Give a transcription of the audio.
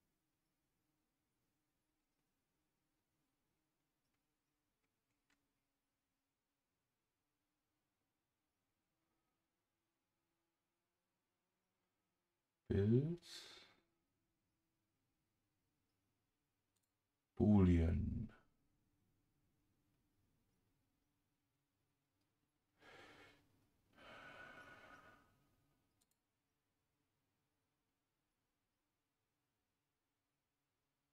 Bild. Boolean.